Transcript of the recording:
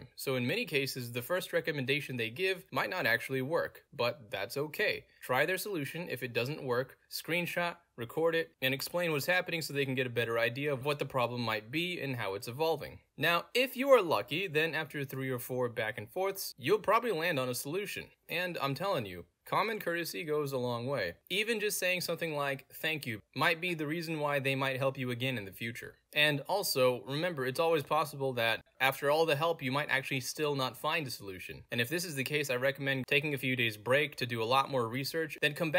So in many cases, the first recommendation they give might not actually work, but that's okay. Try their solution. If it doesn't work, screenshot, record it, and explain what's happening so they can get a better idea of what the problem might be and how it's evolving. Now, if you are lucky, then after 3 or 4 back and forths, you'll probably land on a solution. And I'm telling you, common courtesy goes a long way. Even just saying something like, "thank you," might be the reason why they might help you again in the future. And also, remember, it's always possible that after all the help, you might actually still not find a solution. And if this is the case, I recommend taking a few days break to do a lot more research, then come back